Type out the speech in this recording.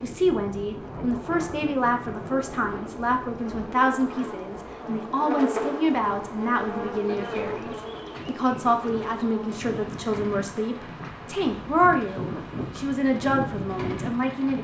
You see, Wendy, when the first baby laughed for the first time, its laugh broke into 1,000 pieces, and they all went skipping about, and that was the beginning of fairies. He called softly, after making sure that the children were asleep. "Tink, where are you?" She was in a jug for the moment, and liking it